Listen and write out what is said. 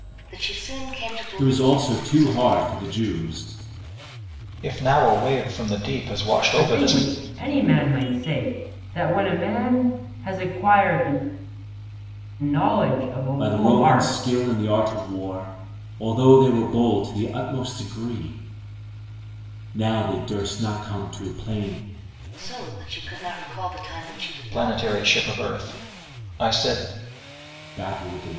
It was also too hard for the Jews. If now a wave from the deep has washed over this... Any man might say that when a man has acquired knowledge of a by the Romans' skill in the art of war, although they were bold to the utmost degree, now they durst not come to a plain. So that you could not recall the time that you... Planetary ship of Earth. I said... Battle with the